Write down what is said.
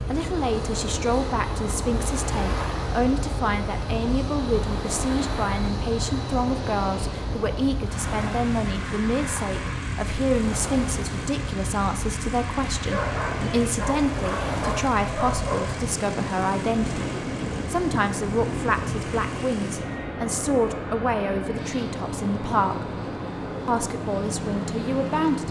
A little later she strolled back to the Sphinx's tent, only to find that amiable widow besieged by an impatient throng of girls who were eager to spend their money for the mere sake of hearing the Sphinx's ridiculous answers to their question, and incidentally to try if possible to discover her identity. Sometimes the rook flapped his black wings and soared away over the treetops in the park. Basketball this winter, you were bound to